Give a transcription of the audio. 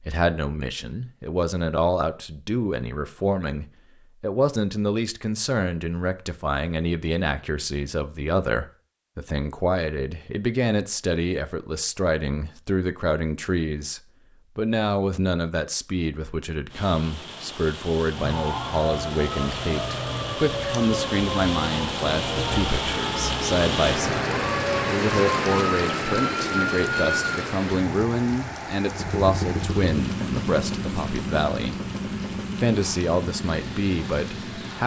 It had no mission. It wasn't at all out to do any reforming. It wasn't in the least concerned in rectifying any of the inaccuracies of the other. The thing quieted. It began its steady, effortless striding through the crowding trees, but now with none of that speed with which it had come, spurred forward by no Paula's awakened hate. Quick on the screen of my mind flashed two pictures, side by side. The little four-rayed print in the great dust of the crumbling ruin, and its colossal twin in the breast of the poppied valley. Fantasy all this might be, but